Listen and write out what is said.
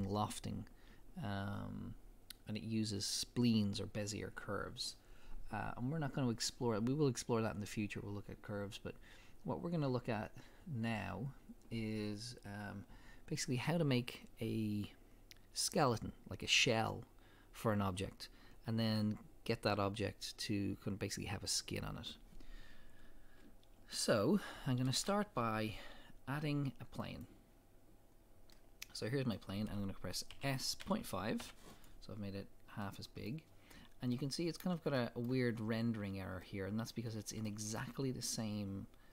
lofting, and it uses spleens or Bezier curves. And we're not going to explore it. We will explore that in the future. We'll look at curves, but what we're going to look at now is basically how to make a skeleton, like a shell for an object, and then get that object to kind of basically have a skin on it. So I'm going to start by adding a plane. So here's my plane. I'm going to press S.5, so I've made it half as big, and you can see it's kind of got a weird rendering error here, and that's because it's in exactly the same